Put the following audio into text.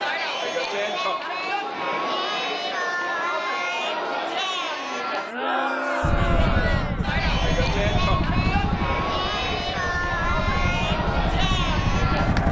(no speech)